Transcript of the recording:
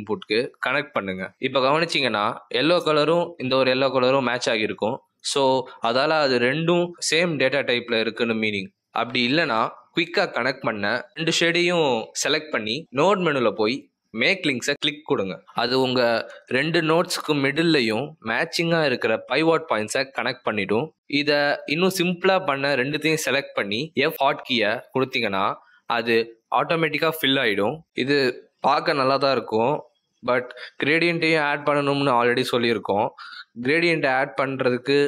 இன்புட்க்கு connect பண்ணுங்க. இப்போ கவனிச்சிங்கன்னா எல்லோ கலரும் இந்த ஒரு எல்லோ கலரும் மேட்ச் ஆகியிருக்கும். ஸோ அதால் அது ரெண்டும் சேம் டேட்டா டைப்பில் இருக்குன்னு மீனிங். அப்படி இல்லைனா குயிக்காக கனெக்ட் பண்ண 2 ஷேடையும் செலக்ட் பண்ணி நோட் மெனுவில் போய் மேக் லிங்க்ஸை கிளிக் கொடுங்க. அது உங்கள் 2 நோட்ஸ்க்கு மிடில்லையும் மேட்சிங்காக இருக்கிற பைவாட் பாயிண்ட்ஸை கனெக்ட் பண்ணிடும். இதை இன்னும் சிம்பிளாக பண்ண 2த்தையும் செலக்ட் பண்ணி ஹாட் கீயை கொடுத்தீங்கன்னா அது ஆட்டோமேட்டிக்காக ஃபில் ஆகிடும். இது பார்க்க நல்லா தான் இருக்கும். பட் கிரேடியண்ட்டையும் ஆட் பண்ணணும்னு ஆல்ரெடி சொல்லியிருக்கோம். கிரேடியண்ட்டை ஆட் பண்ணுறதுக்கு